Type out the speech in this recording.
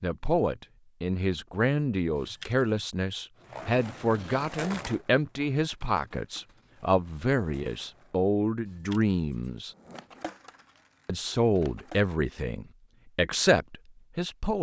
The poet, in his grandiose carelessness, had forgotten to empty his pockets of various old dreams. Had sold everything except his poetry.